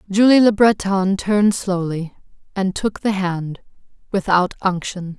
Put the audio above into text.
Julie Le Breton turned slowly and took the hand without unction.